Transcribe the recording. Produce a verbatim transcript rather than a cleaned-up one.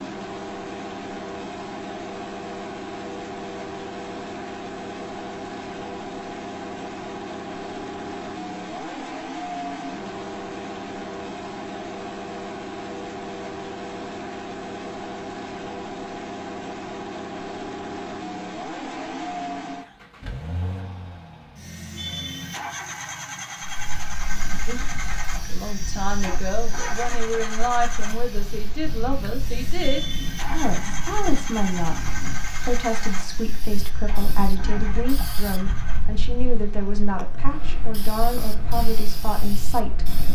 Time ago, but when he were in life and with us, he did love us, he did. Alice, Alice, my love, protested the sweet-faced cripple agitatedly, and she knew that there was not a patch or darn or poverty spot in sight